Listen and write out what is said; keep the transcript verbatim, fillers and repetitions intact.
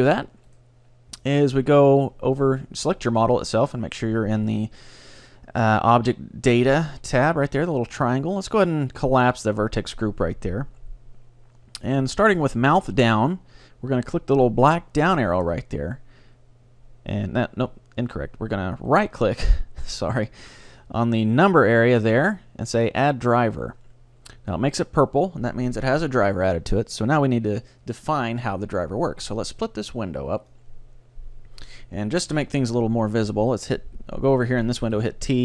that is we go over, select your model itself and make sure you're in the uh, object data tab right there, the little triangle. Let's go ahead and collapse the vertex group right there. And starting with mouth down, we're going to click the little black down arrow right there. And that, nope, incorrect. We're going to right click, sorry, on the number area there and say add driver. Now it makes it purple, and that means it has a driver added to it. So now we need to define how the driver works. So let's split this window up. And just to make things a little more visible, let's hit, I'll go over here in this window, hit T,